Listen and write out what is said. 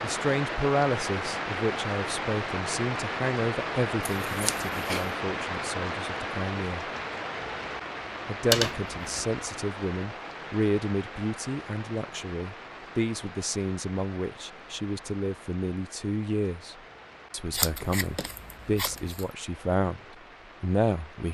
The strange paralysis of which I have spoken seemed to hang over everything connected with the unfortunate soldiers of the Crimea. A delicate and sensitive woman, reared amid beauty and luxury, these were the scenes among which she was to live for nearly 2 years. This was her coming. This is what she found. And now we